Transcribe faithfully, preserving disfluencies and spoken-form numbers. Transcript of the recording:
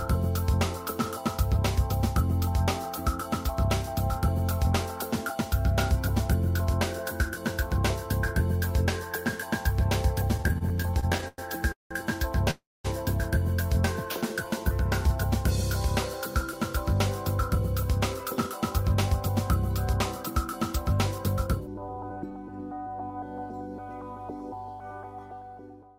(no speech)